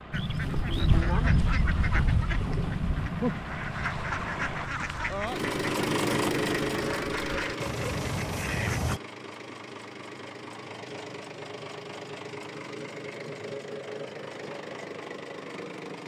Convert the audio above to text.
(no speech)